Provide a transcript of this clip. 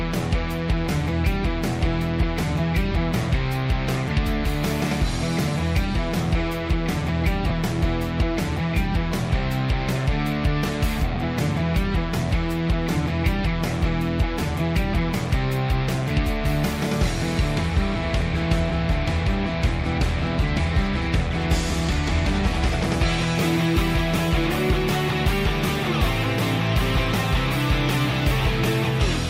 (no speech)